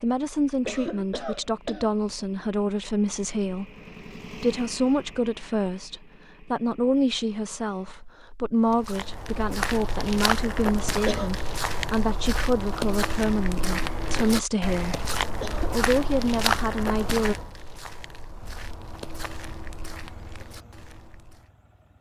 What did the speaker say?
The medicines and treatment which Dr. Donaldson had ordered for Mrs. Hale did her so much good at first that not only she herself, but Margaret began to hope that he might have been mistaken and that she could recover permanently. As for Mr. Hale, although he had never had an idea of